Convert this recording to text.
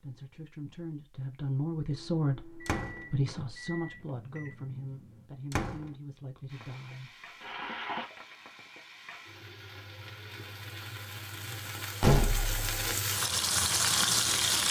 Then Sir Tristram turned to have done more with his sword, but he saw so much blood go from him that he seemed he was likely to die.